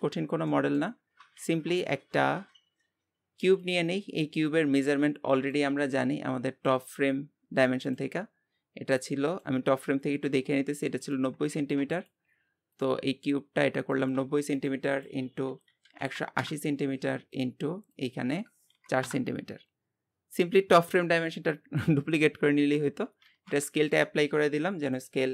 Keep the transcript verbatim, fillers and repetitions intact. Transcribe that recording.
কঠিন কোনো মডেল না, সিম্পলি একটা কিউব নিয়ে নেই। এই কিউবের মেজারমেন্ট অলরেডি আমরা জানি আমাদের টপ ফ্রেম ডাইমেনশন থেকে। এটা ছিল, আমি টপ ফ্রেম থেকে একটু দেখে নিতেছি, এটা ছিল নব্বই সেন্টিমিটার। তো এই কিউবটা এটা করলাম নব্বই সেন্টিমিটার ইন্টু একশো আশি সেন্টিমিটার ইন্টু এইখানে চার centimetre. Simply top frame ডাইমেনশনটা duplicate করে নিলেই হয়তো। এটা স্কেলটা অ্যাপ্লাই করে দিলাম যেন স্কেল